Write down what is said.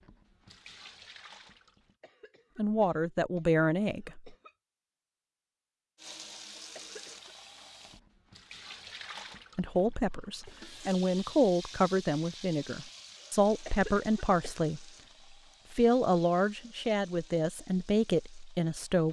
and water that will bear an egg. And whole peppers, and when cold, cover them with vinegar. Salt, pepper, and parsley. Fill a large shad with this and bake it in a stove